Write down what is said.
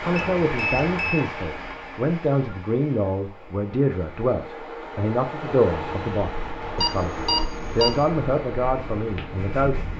Hanukkah, with his valiant kinsfolk, went down to the green knoll where Deirdre dwelt, and he knocked at the door of the bottom of Connacht. "They are gone without regard for me, and without